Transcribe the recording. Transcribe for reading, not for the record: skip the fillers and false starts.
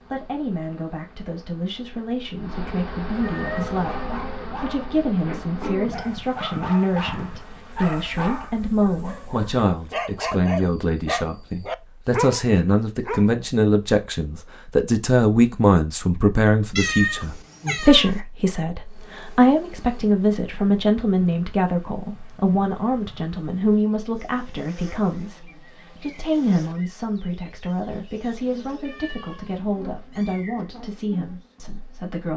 Let any man go back to those delicious relations which make the beauty of his love, which have given him sincerest instruction and nourishment. He will shrink and moan. "My child," exclaimed the old lady sharply, "let us hear none of the conventional objections that deter weak minds from preparing for the future." "Fisher," he said, "I am expecting a visit from a gentleman named Gathercole, a one-armed gentleman whom you must look after if he comes. Detain him on some pretext or other, because he is rather difficult to get hold of, and I want to see him," said the girl.